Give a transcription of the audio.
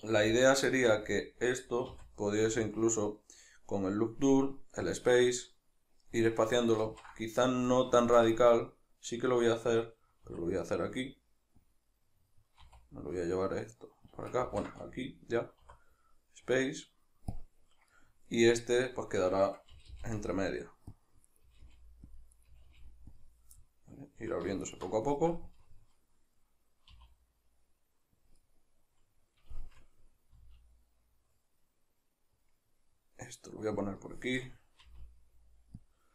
la idea sería que esto pudiese incluso con el Loop Tool, el Space, ir espaciándolo, quizá no tan radical, sí que lo voy a hacer, pero lo voy a hacer aquí. Me lo voy a llevar esto por acá, bueno, aquí ya, Space, y este pues quedará entre medio. Ir abriéndose poco a poco. Esto lo voy a poner por aquí.